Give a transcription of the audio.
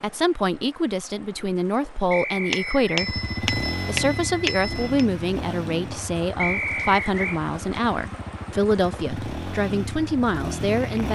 At some point equidistant between the North Pole and the equator, the surface of the Earth will be moving at a rate, say, of 500 miles an hour. Philadelphia, driving 20 miles there and back.